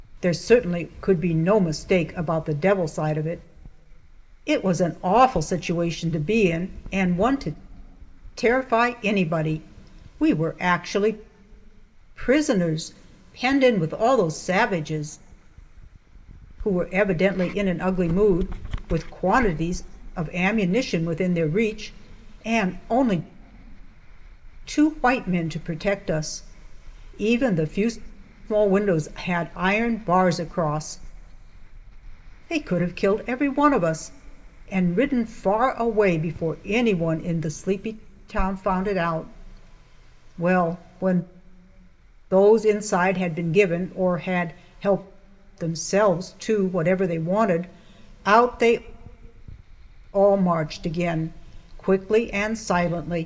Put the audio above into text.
There certainly could be no mistake about the devil side of it. It was an awful situation to be in, and one to terrify anybody. We were actually prisoners, penned in with all those savages, who were evidently in an ugly mood, with quantities of ammunition within their reach, and only 2 white men to protect us. Even the few small windows had iron bars across. They could have killed every one of us, and ridden far away before anyone in the sleepy town found it out. Well, when those inside had been given, or had helped themselves to whatever they wanted, out they all marched again, quickly and silently.